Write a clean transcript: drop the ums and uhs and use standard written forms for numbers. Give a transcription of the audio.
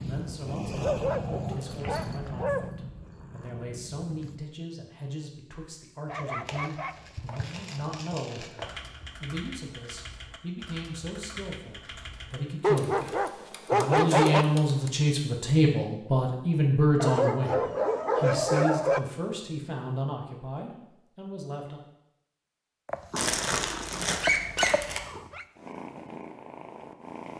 Then Sir Launcelot to his horse and went on foot, and there lay so many ditches and hedges betwixt the archers and him, that he did not know. In the use of this, he became so skillful that he could kill not only the animals of the chase for the table, but even birds on the wing. He seized the first he found unoccupied, and was left up.